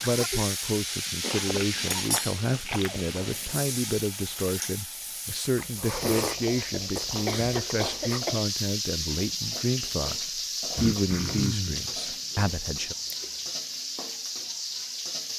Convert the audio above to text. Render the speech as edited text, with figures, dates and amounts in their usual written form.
but upon closer consideration we shall have to admit of a tiny bit of distortion, a certain differentiation between manifest dream content and latent dream thought, even in these dreams. Abbott Headship.